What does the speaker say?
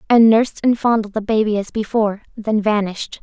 and nursed and fondled the baby as before, then vanished.